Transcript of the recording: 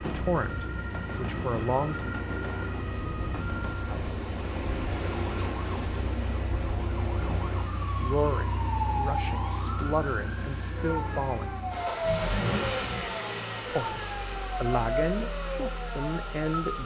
torrent, which for a long time roaring, rushing, spluttering, and still falling. Och, lagen, flossen and